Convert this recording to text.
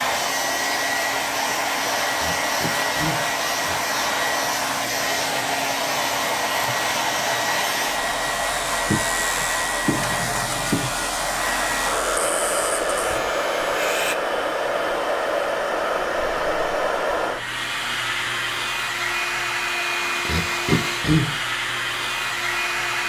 (no speech)